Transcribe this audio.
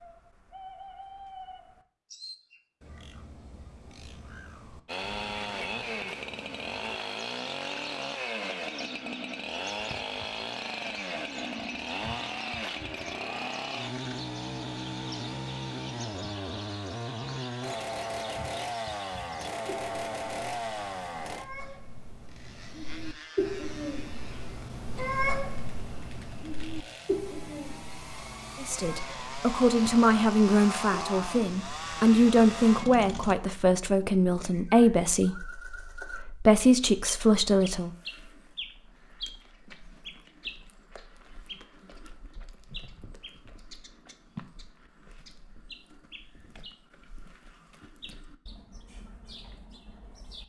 According to my having grown fat or thin, and you don't think we're quite the first folk in Milton, eh, Bessie? Bessie's cheeks flushed a little.